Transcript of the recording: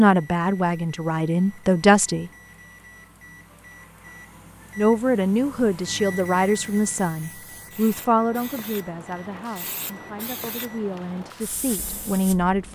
Not a bad wagon to ride in, though dusty. Over it, a new hood to shield the riders from the sun. Ruth followed Uncle Jabez out of the house and climbed up over the wheel and into the seat when he nodded